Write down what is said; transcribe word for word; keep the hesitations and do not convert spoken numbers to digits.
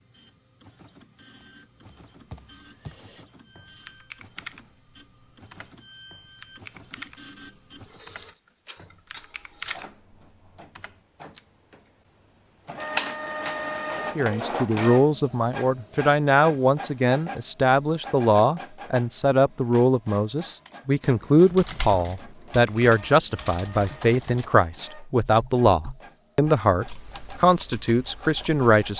Adherence to the rules of my order. Should I now once again establish the law and set up the rule of Moses? We conclude with Paul that we are justified by faith in Christ without the law in the heart constitutes Christian righteousness.